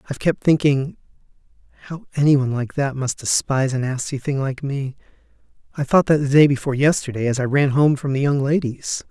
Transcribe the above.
I've kept thinking how anyone like that must despise a nasty thing like me. I thought that the day before yesterday as I ran home from the young ladies.